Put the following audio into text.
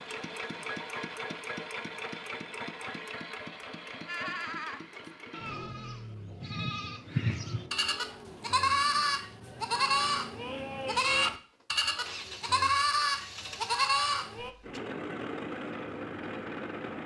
(no speech)